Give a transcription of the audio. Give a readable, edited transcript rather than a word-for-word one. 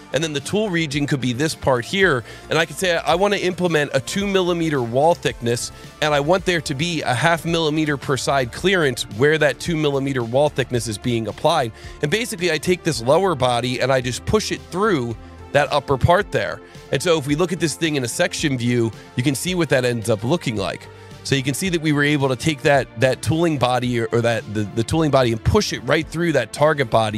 And then the tool region could be this part here. And I could say I want to implement a 2mm wall thickness, and I want there to be a 0.5 millimeter per side clearance where that 2mm wall thickness is being applied. And basically I take this lower body and I just push it through that upper part there. And so if we look at this thing in a section view, you can see what that ends up looking like. So you can see that we were able to take that tooling body or the tooling body and push it right through that target body